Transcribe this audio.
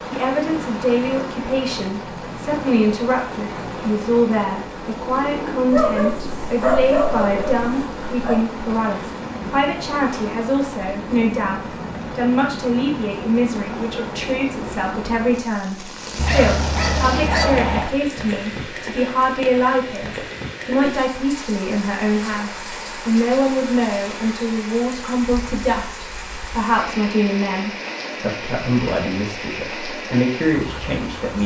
The evidence of daily occupation, suddenly interrupted, was all there. The quiet content overlaid by a dumb, creeping paralysis. Private charity has also, no doubt, done much to alleviate the misery which obtrudes itself at every turn. Still, public spirit appears to me to be hardly alive here. She might die peacefully in her own house, and no one would know until the walls crumbled to dust, perhaps not even then. Of Captain Blood and Miss Beale, and the curious change that